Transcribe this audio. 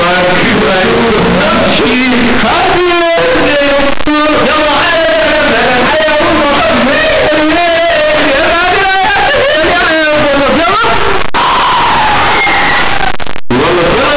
(no speech)